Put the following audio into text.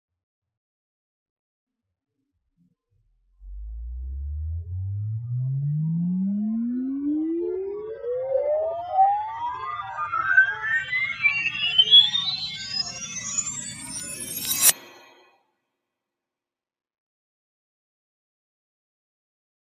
(no speech)